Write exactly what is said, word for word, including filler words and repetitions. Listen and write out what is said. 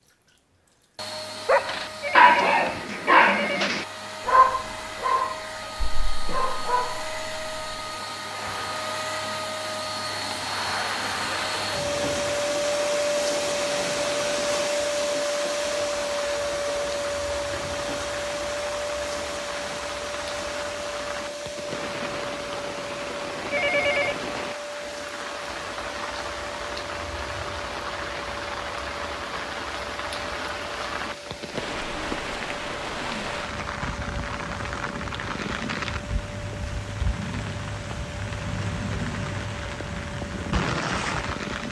(no speech)